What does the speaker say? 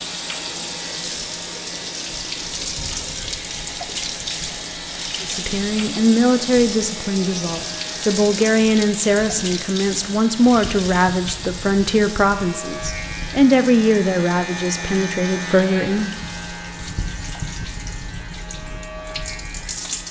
Disappearing and military discipline dissolved. The Bulgarian and Saracen commenced once more to ravage the frontier provinces, and every year their ravages penetrated further in.